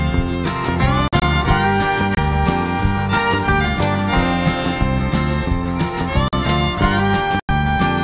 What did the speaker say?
(no speech)